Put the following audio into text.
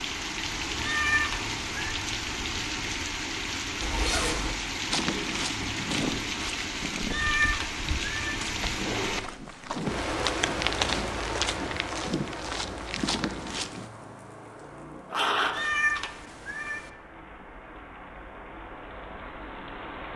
(no speech)